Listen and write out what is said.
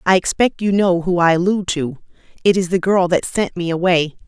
I expect you know who I allude to. It is the girl that sent me away.